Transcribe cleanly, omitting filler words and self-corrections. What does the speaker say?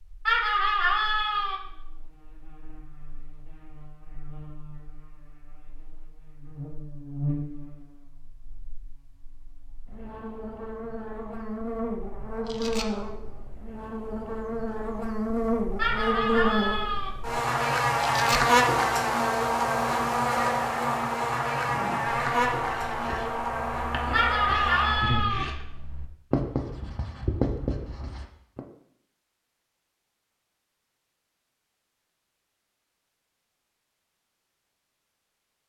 (no speech)